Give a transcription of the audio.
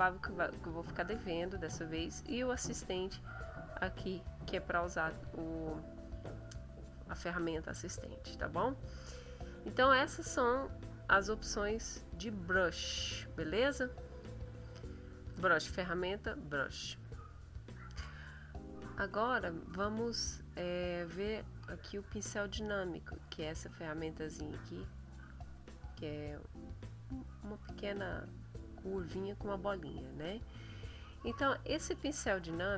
que eu vou ficar devendo dessa vez, e o assistente aqui, que é para usar a ferramenta assistente, tá bom? Então essas são as opções de brush, beleza? Brush, ferramenta, brush. Agora vamos ver aqui o pincel dinâmico, que é essa ferramentazinha aqui, que é uma pequena curvinha com uma bolinha, né? Então esse pincel dinâmico